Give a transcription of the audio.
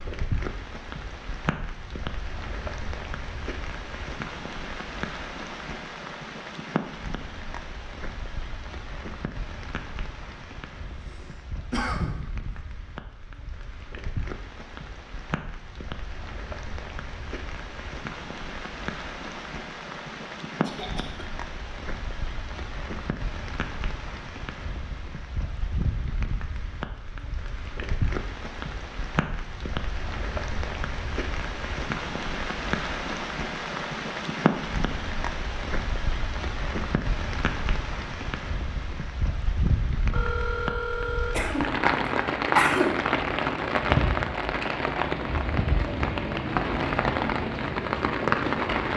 (no speech)